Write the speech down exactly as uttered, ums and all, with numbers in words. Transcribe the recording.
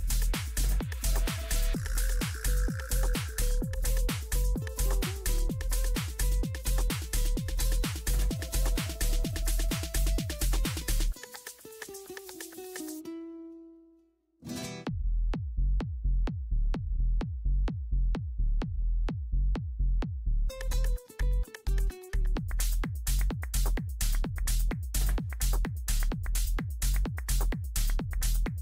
(no speech)